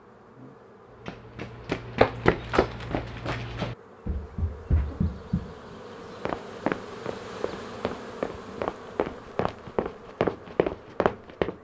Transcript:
(no speech)